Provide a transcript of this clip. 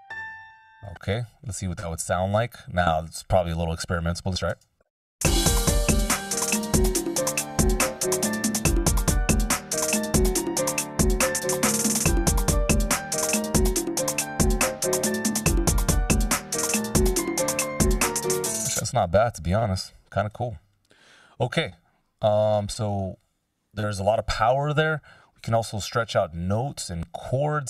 Okay, let's see what that would sound like. Now, it's probably a little experimental. Let's try it. That's not bad, to be honest. Kind of cool. Okay, so there's a lot of power there. We can also stretch out notes and chords.